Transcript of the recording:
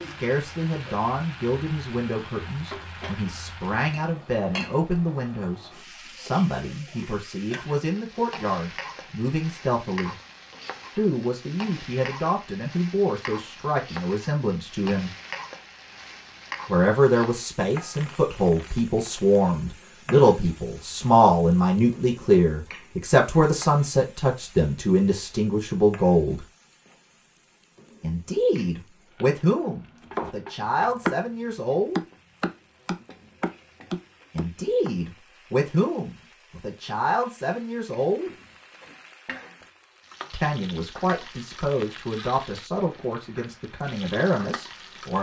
Scarcely had dawn gilded his window curtains when he sprang out of bed and opened the windows. Somebody, he perceived, was in the courtyard, moving stealthily. Who was the youth he had adopted and who bore so striking a resemblance to him? Wherever there was space and foothold people swarmed, little people, small and minutely clear, except where the sunset touched them to indistinguishable gold. Indeed? With whom? With a child 7 years old? Indeed? With whom? With a child 7 years old? D'Artagnan was quite disposed to adopt a subtle course against the cunning of Aramis, or